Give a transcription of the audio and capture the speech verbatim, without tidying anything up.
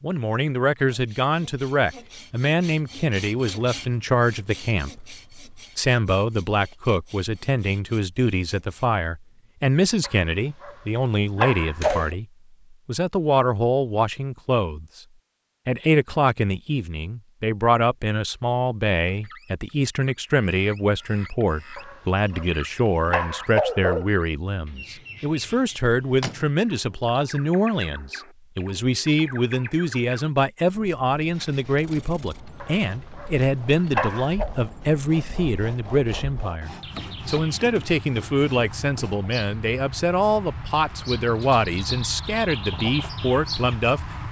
One morning, the wreckers had gone to the wreck. A man named Kennedy was left in charge of the camp. Sambo, the black cook, was attending to his duties at the fire, and Missus Kennedy, the only lady of the party, was at the waterhole washing clothes. At eight o'clock in the evening they brought up in a small bay at the eastern extremity of Western Port, glad to get ashore and stretch their weary limbs. It was first heard with tremendous applause in New Orleans. It was received with enthusiasm by every audience in the Great Republic, and it had been the delight of every theater in the British Empire. So instead of taking the food like sensible men, they upset all the pots with their waddies and scattered the beef, pork, plum duff,